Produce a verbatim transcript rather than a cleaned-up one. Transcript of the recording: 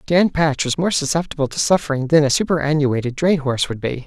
Dan Patch was more susceptible to suffering than a superannuated dray horse would be.